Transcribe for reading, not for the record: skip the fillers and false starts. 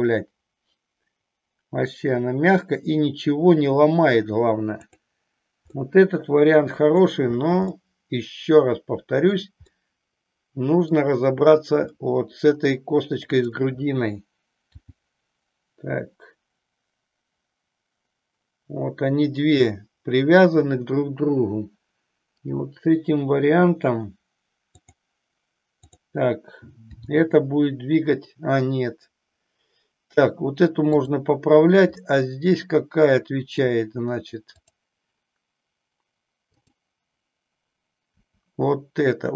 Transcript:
блядь. Вообще она мягкая и ничего не ломает, главное. Вот этот вариант хороший, но еще раз повторюсь, нужно разобраться вот с этой косточкой с грудиной. Так. Вот они две привязаны друг к другу. И вот с этим вариантом. Так. Это будет двигать. А нет. Так. Вот эту можно поправлять. А здесь какая отвечает, значит. Вот это.